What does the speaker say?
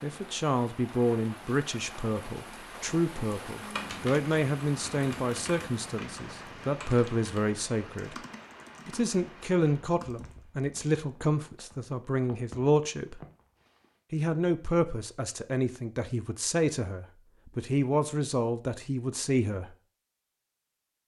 If a child be born in British purple, true purple, though it may have been stained by circumstances, that purple is very sacred. It isn't Killancodlem and its little comforts that are bringing his lordship. He had no purpose as to anything that he would say to her, but he was resolved that he would see her.